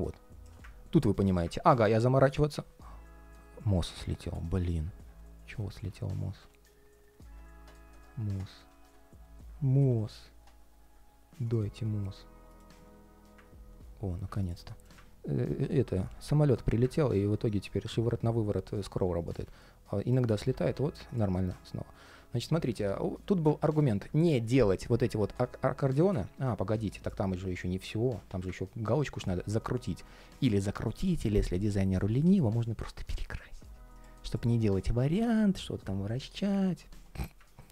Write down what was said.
Вот. Тут вы понимаете, ага, я заморачиваться. Мосс слетел, блин. Чего слетел мосс? Мосс. Дайте мосс. О, наконец-то. Это, самолет прилетел, и в итоге теперь шиворот на выворот скроу работает. Иногда слетает, вот, нормально снова. Значит, смотрите, тут был аргумент не делать вот эти вот аккордеоны. Погодите, так там же еще не все, там же еще галочку ж надо закрутить. Или закрутить, или если дизайнеру лениво, можно просто перекрасить. Чтобы не делать вариант, что-то там вращать.